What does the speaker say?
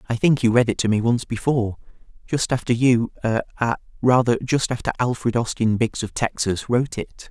I think you read it to me once before, just after Alfred Austin Biggs of Texas wrote it.